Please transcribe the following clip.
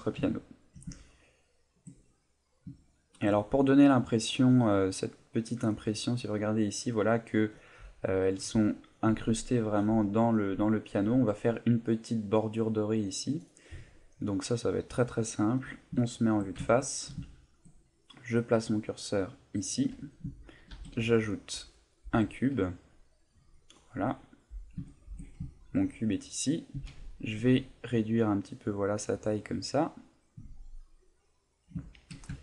piano. Et alors pour donner l'impression, cette petite impression, si vous regardez ici, voilà que elles sont incrustées vraiment dans le piano. On va faire une petite bordure dorée ici. Donc ça va être très très simple. On se met en vue de face. Je place mon curseur ici. J'ajoute un cube. Voilà. Mon cube est ici. Je vais réduire un petit peu, voilà, sa taille comme ça.